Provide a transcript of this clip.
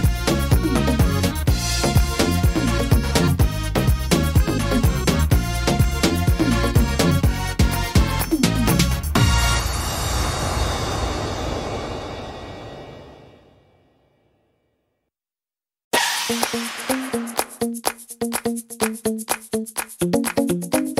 (no speech)